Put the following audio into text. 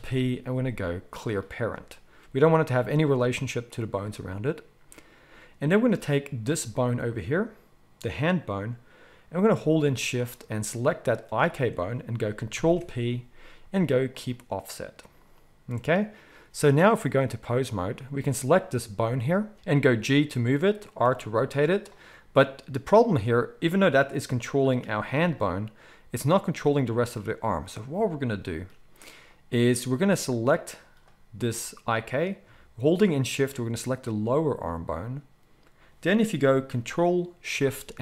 P, and we're going to go clear parent. We don't want it to have any relationship to the bones around it. And then we're going to take this bone over here, the hand bone, and we're going to hold in Shift and select that IK bone and go Control P and go keep offset. Okay, so now if we go into pose mode, we can select this bone here and go G to move it, R to rotate it. But the problem here, even though that is controlling our hand bone, it's not controlling the rest of the arm. So what we're going to do is we're going to select this IK, holding in Shift, we're going to select the lower arm bone. Then if you go Control Shift